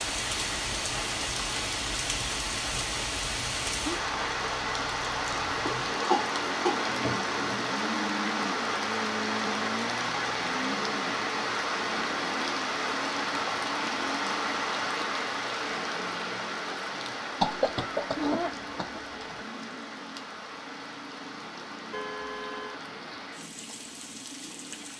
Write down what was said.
(no speech)